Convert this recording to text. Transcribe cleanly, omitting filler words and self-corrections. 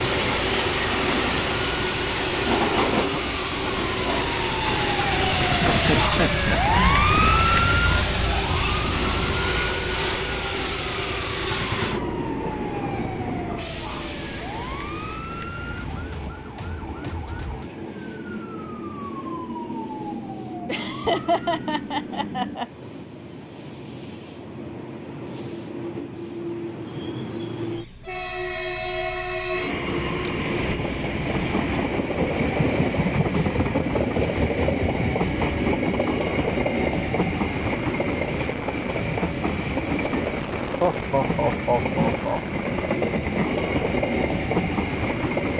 (no speech)